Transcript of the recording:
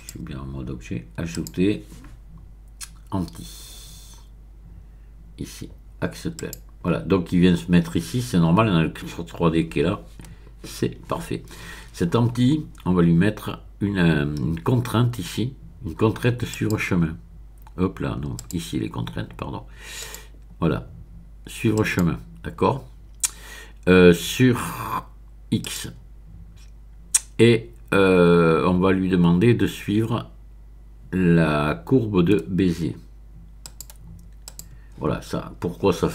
Je suis bien en mode objet. Ajouter. Anti. Ici. Accepter. Voilà. Donc il vient se mettre ici. C'est normal. On a le 3D qui est là. C'est parfait. Cet anti, on va lui mettre une contrainte ici. Une contrainte sur chemin. Hop là. Non. Ici les contraintes. Pardon. Voilà. Suivre chemin. D'accord. Sur X. Et on va lui demander de suivre la courbe de Bézier. Voilà, ça. Pourquoi ça